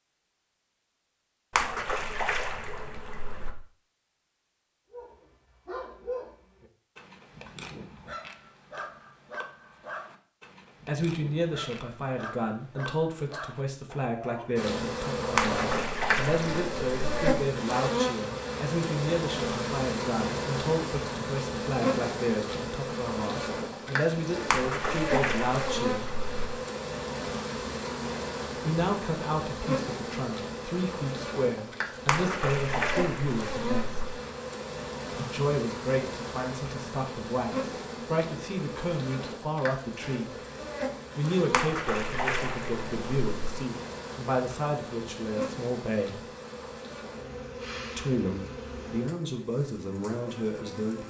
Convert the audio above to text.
As we drew near the ship, I fired a gun, and told Fritz to hoist the flag like there, and took it on board, and as we did so, the crew gave a loud cheer. As we drew near the ship, I fired a gun, and told Fritz to hoist the flag like there, and top of our mast, and as we did so, the crew gave a loud cheer. We now cut out a piece of the trunk, 3 feet square, and this gave us a full view of the nest. The joy was great to find such a stock of wax, for I could see the comb reach far up the tree. We knew a capeway from which we could get a good view of the sea, and by the side of which lay a small bay. Between them, the arms of both of them round her as though